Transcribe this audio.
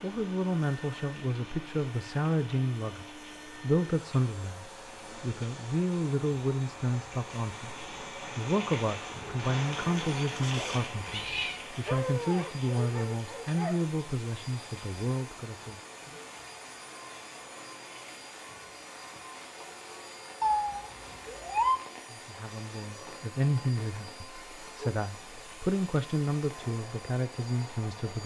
Over the little mantel shelf was a picture of the Sarah Jane rug, built at Sunderland, with a real little wooden stone stuck onto it. A work of art combining composition with carpentry, which I consider to be one of the most enviable possessions that the world could afford. Have on board, if anything did happen, said I, putting question number 2 of the catechism to Mr.